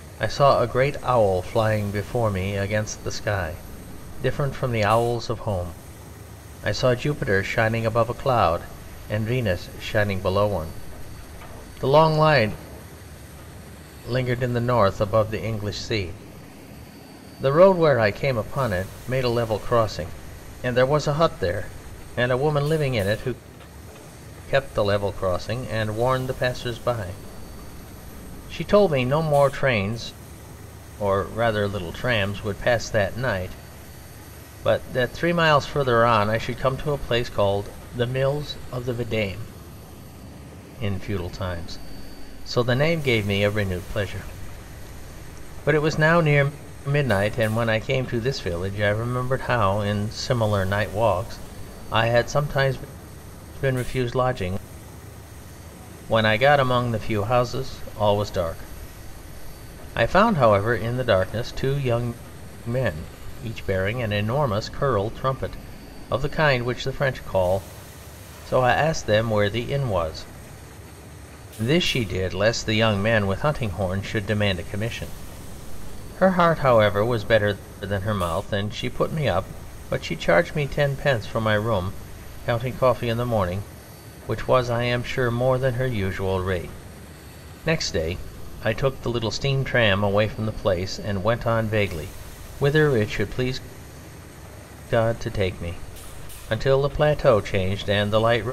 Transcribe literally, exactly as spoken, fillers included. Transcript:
I saw a great owl flying before me against the sky, different from the owls of home. I saw Jupiter shining above a cloud and Venus shining below one. The long light lingered in the north above the English sea. The road where I came upon it made a level crossing, and there was a hut there, and a woman living in it who kept the level crossing and warned the passers-by. She told me no more trains, or rather little trams, would pass that night, but that three miles further on I should come to a place called the Mills of the Vidame in feudal times, so the name gave me a renewed pleasure. But it was now near midnight, and when I came to this village I remembered how, in similar night walks, I had sometimes been refused lodging. When I got among the few houses all was dark. I found, however, in the darkness two young men, each bearing an enormous curled trumpet, of the kind which the French call, so I asked them where the inn was. This she did, lest the young men with hunting horns should demand a commission. Her heart, however, was better than her mouth, and she put me up, but she charged me ten pence for my room, counting coffee in the morning, which was, I am sure, more than her usual rate. Next day I took the little steam tram away from the place, and went on vaguely, whither it should please God to take me, until the plateau changed and the light